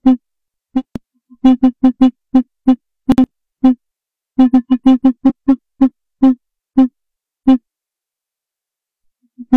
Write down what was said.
(no speech)